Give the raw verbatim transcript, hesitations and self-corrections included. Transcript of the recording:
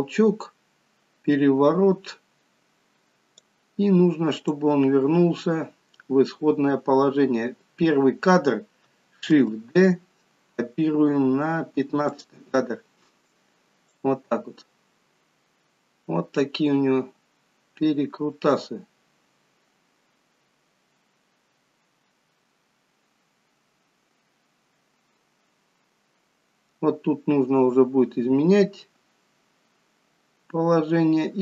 толчок, переворот. И нужно, чтобы он вернулся в исходное положение. Первый кадр Shift-D копируем на пятнадцатый кадр. Вот так вот. Вот такие у него перекрутасы. Вот тут нужно уже будет изменять положение.